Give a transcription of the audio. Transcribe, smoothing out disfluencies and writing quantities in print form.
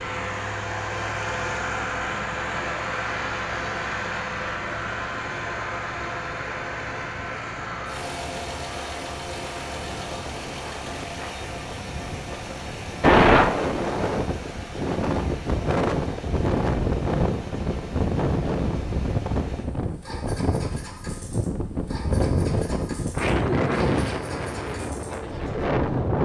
(no speech)